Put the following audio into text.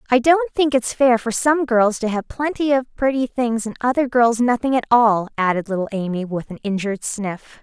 I don't think it's fair for some girls to have plenty of pretty things and other girls nothing at all, added little Amy with an injured sniff.